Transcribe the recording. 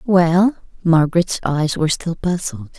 Well, Margaret's eyes were still puzzled.